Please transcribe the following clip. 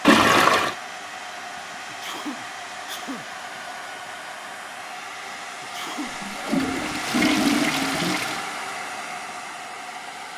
(no speech)